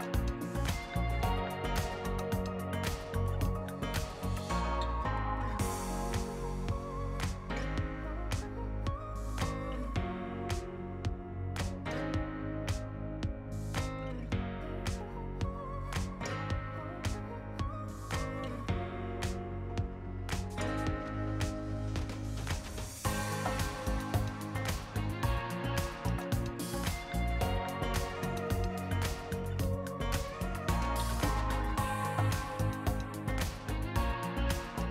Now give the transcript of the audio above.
(no speech)